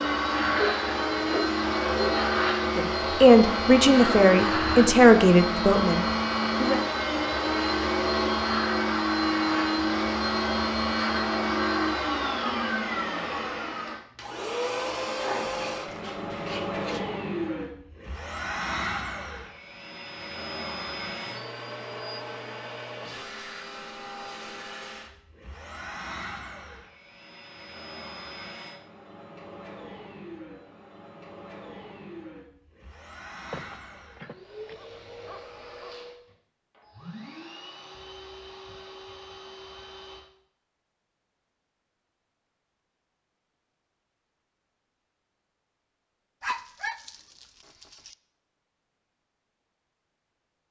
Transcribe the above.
and, reaching the ferry, interrogated the boatman.